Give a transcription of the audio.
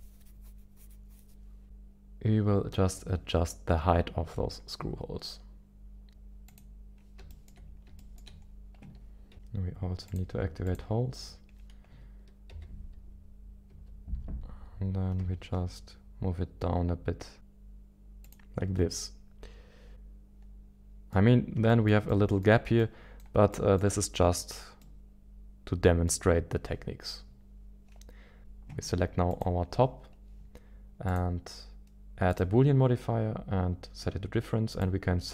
We will just adjust the height of those screw holes. We also need to activate holes. And then we just move it down a bit, like this. I mean, then we have a little gap here, but this is just to demonstrate the techniques. We select now our top and add a Boolean modifier and set it to difference, and we can